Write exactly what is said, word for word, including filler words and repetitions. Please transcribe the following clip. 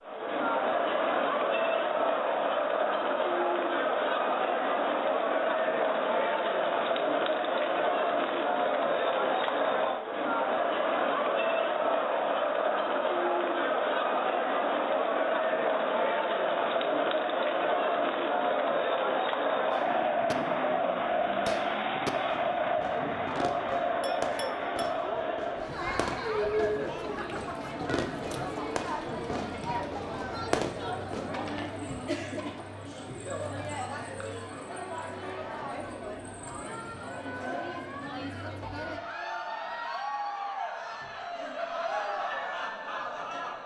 (no speech)